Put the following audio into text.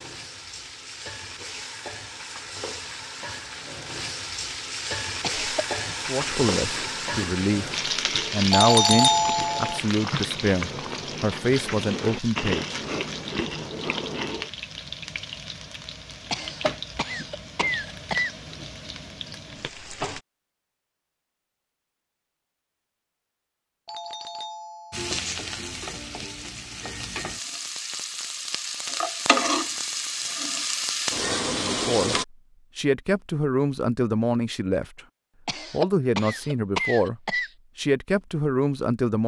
Watchfulness to relief, and now again absolute despair. Her face was an open page. She had kept to her rooms until the morning she left. Although he had not seen her before, she had kept to her rooms until the morning.